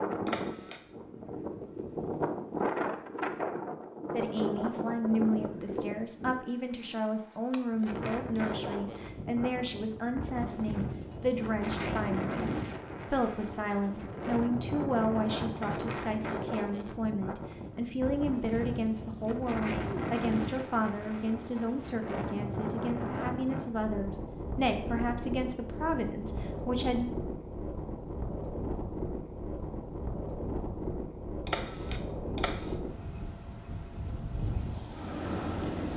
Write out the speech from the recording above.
said Amy, flying nimbly up the stairs, up even to Charlotte's own room, the old nursery, and there she was unfastening the drenched finery. Philip was silent, knowing too well why she sought to stifle care and employment, and feeling embittered against the whole world, against her father, against his own circumstances, against the happiness of others, nay, perhaps against the Providence which had